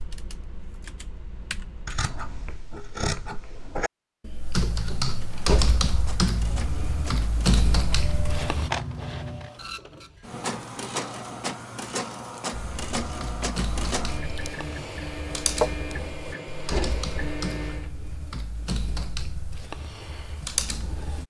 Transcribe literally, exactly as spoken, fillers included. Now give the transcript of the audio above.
(no speech)